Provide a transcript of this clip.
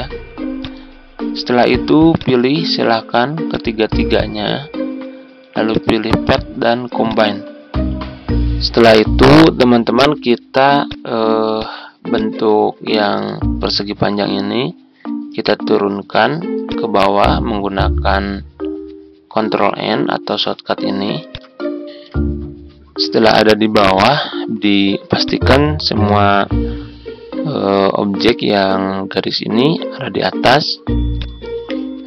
Setelah itu pilih silahkan ketiga-tiganya, lalu pilih pet dan combine. Setelah itu teman-teman kita bentuk yang persegi panjang ini kita turunkan ke bawah menggunakan Ctrl N atau shortcut ini. Setelah ada di bawah, dipastikan semua objek yang garis ini ada di atas.